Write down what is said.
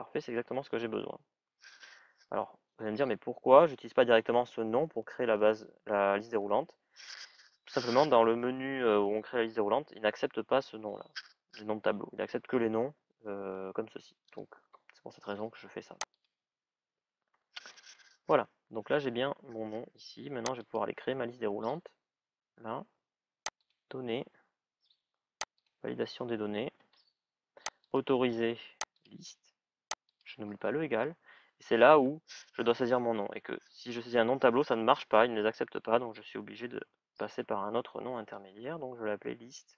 Parfait, c'est exactement ce que j'ai besoin. Alors, vous allez me dire, mais pourquoi je n'utilise pas directement ce nom pour créer la liste déroulante? Tout simplement, dans le menu où on crée la liste déroulante, il n'accepte pas ce nom-là, le nom de tableau. Il n'accepte que les noms comme ceci. Donc, c'est pour cette raison que je fais ça. Voilà, donc là j'ai bien mon nom ici. Maintenant, je vais pouvoir aller créer ma liste déroulante. Là, données, validation des données, autoriser liste. Je n'oublie pas le égal. Et c'est là où je dois saisir mon nom. Et que si je saisis un nom de tableau, ça ne marche pas, il ne les accepte pas. Donc je suis obligé de passer par un autre nom intermédiaire. Donc je vais l'appeler liste